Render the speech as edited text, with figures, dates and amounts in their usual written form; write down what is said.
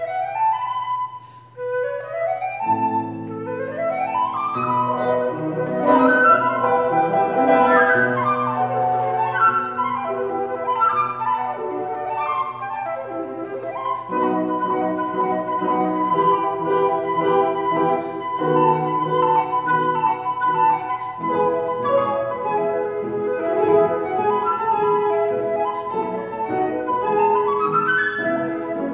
(no speech)